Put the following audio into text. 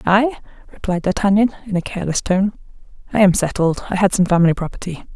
"Aye," replied D'Artagnan, in a careless tone. "I am settled. I had some family property.